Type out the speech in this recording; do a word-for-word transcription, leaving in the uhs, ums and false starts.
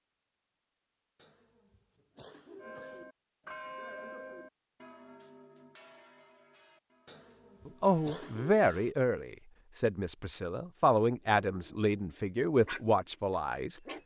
"Oh, very early," said Miss Priscilla, following Adam's laden figure with watchful eyes.